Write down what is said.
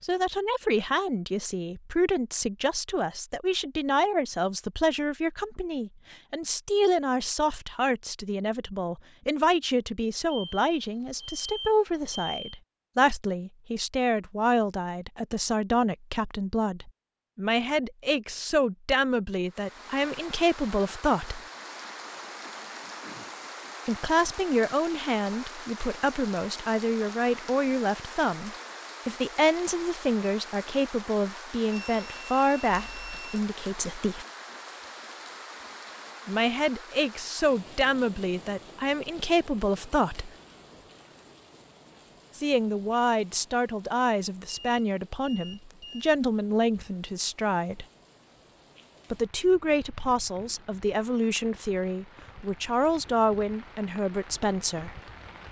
So that on every hand, you see, prudence suggests to us that we should deny ourselves the pleasure of your company, and steel in our soft hearts to the inevitable, invite you to be so obliging as to step over the side." Lastly, he stared wild-eyed at the sardonic Captain Blood. "My head aches so damnably that I am incapable of thought." And clasping your own hand, you put uppermost either your right or your left thumb. If the ends of the fingers are capable of being bent far back, it indicates a thief. "My head aches so damnably that I am incapable of thought." Seeing the wide, startled eyes of the Spaniard upon him, the gentleman lengthened his stride. But the two great apostles of the evolution theory were Charles Darwin and Herbert Spencer.